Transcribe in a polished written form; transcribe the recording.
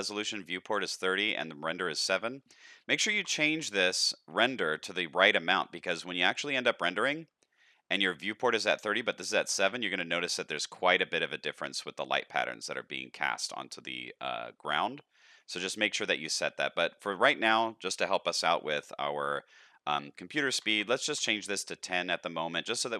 resolution viewport is 30 and the render is 7. Make sure you change this render to the right amount, because when you actually end up rendering and your viewport is at 30 but this is at 7, you're going to notice that there's quite a bit of a difference with the light patterns that are being cast onto the ground. So just make sure that you set that. But for right now, just to help us out with our computer speed, let's just change this to 10 at the moment, just so that